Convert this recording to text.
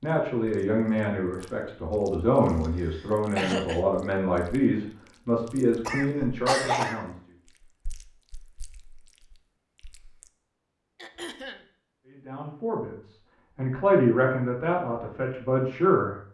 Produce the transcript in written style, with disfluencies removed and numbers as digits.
Naturally, a young man who expects to hold his own when he is thrown in with a lot of men like these must be as clean and sharp as a houndstooth. Down 4 bits, and Clytie reckoned that ought to fetch Bud sure.